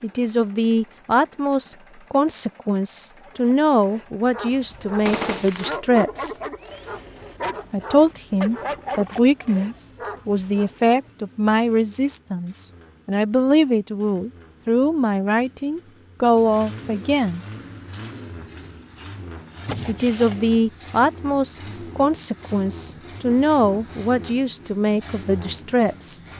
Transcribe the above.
It is of the utmost consequence to know what use to make of the distress. I told him that weakness was the effect of my resistance, and I believed it would, through my writing, go off again. It is of the utmost consequence to know what use to make of the distress.